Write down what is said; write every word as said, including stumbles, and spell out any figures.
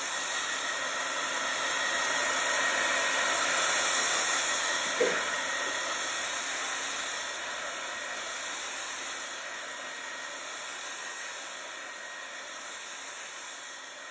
(no speech)